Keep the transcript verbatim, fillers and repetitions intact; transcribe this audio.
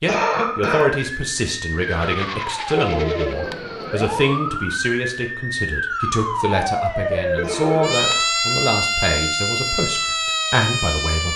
Yet, the authorities persist in regarding an external war as a thing to be seriously considered. He took the letter up again and saw that on the last page there was a postscript, and, by the way of a